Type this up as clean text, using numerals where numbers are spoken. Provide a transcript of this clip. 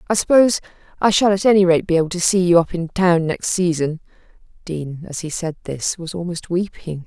I suppose I shall at any rate be able to see you up in town next season." Dean, as he said this, was almost weeping.